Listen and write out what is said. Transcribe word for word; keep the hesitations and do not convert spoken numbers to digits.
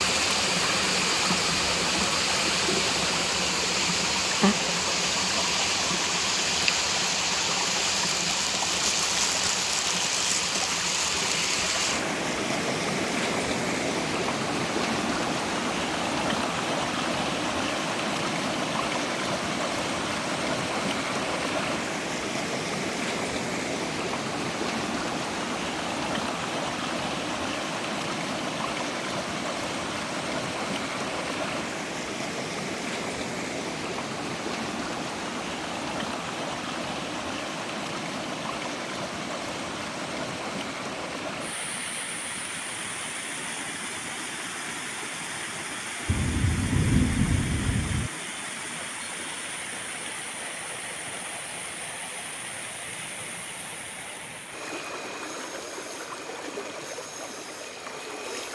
(no speech)